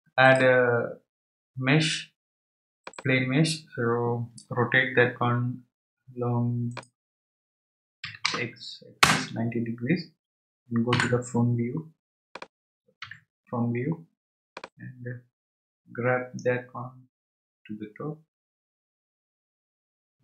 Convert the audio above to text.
add a mesh, plain mesh. So rotate that one along x axis 90 degrees and go to the front view and grab that one to the top,